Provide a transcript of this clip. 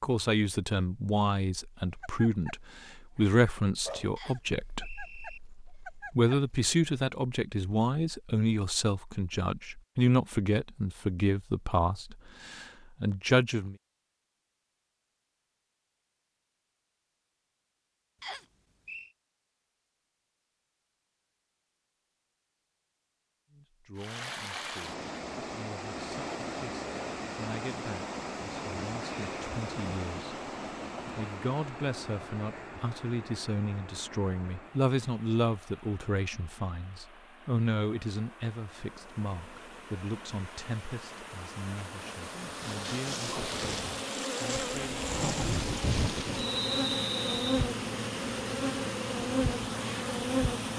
Of course, I use the term wise and prudent with reference to your object. Whether the pursuit of that object is wise, only yourself can judge. Do not forget and forgive the past, and judge of me. Draw and pull. You will have such a kiss when I get back as will last me 20 years. May God bless her for not utterly disowning and destroying me. Love is not love that alteration finds. Oh no, it is an ever-fixed mark that looks on tempest and is never shaken. My dear Uncle Phil,